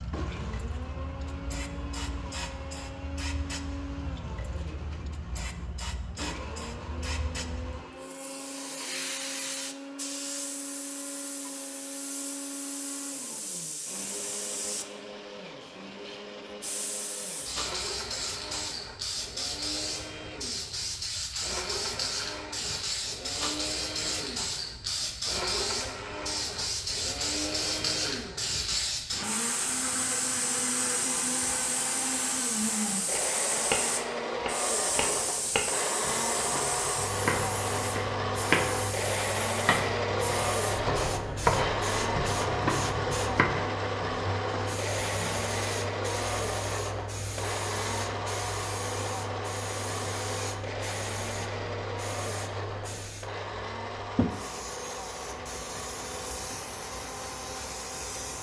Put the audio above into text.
(no speech)